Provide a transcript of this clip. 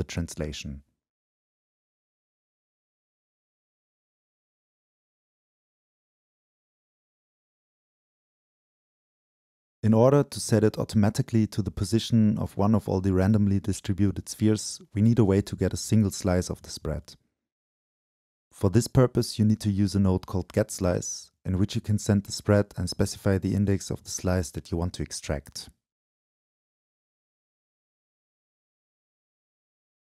the translation. In order to set it automatically to the position of one of all the randomly distributed spheres, we need a way to get a single slice of the spread. For this purpose, you need to use a node called getSlice, in which you can send the spread and specify the index of the slice that you want to extract.